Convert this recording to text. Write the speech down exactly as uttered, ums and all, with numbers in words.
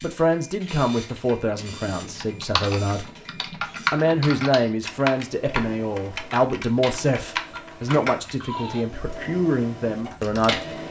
But Franz did come with the four thousand crowns, said Sato Renard. A man whose name is Franz de Epinay or Albert de Morcerf has not much difficulty in procuring them, Renard.